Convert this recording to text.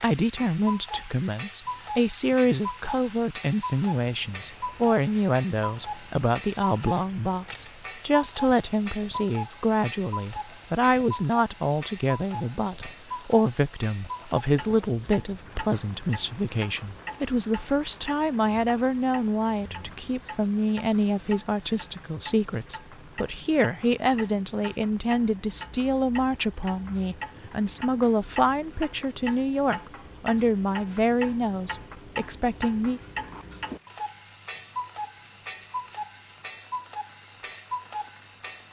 I determined to commence a series of covert insinuations or innuendos about the oblong box, just to let him perceive gradually that I was not altogether the butt or victim of his little bit of pleasant mystification. It was the first time I had ever known Wyatt to keep from me any of his artistical secrets, but here he evidently intended to steal a march upon me and smuggle a fine picture to New York under my very nose, expecting me